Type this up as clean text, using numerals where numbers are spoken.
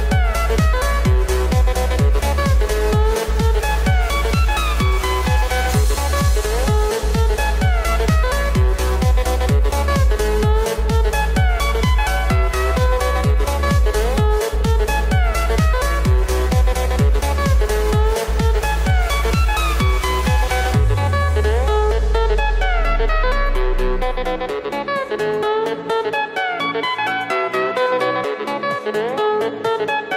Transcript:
(no speech)